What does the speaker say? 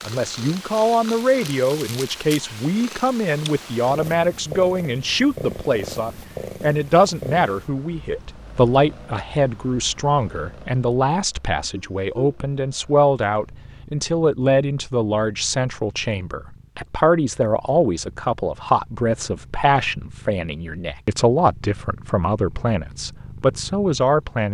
unless you call on the radio, in which case we come in with the automatics going and shoot the place up, and it doesn't matter who we hit. The light ahead grew stronger, and the last passageway opened and swelled out until it led into the large central chamber. At parties, there are always a couple of hot breaths of passion fanning your neck. It's a lot different from other planets, but so is our planet.